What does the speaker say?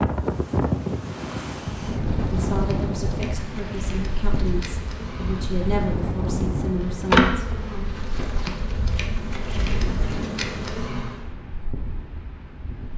He saw that there was a fixed purpose in her countenance, of which he had never before seen similar signs.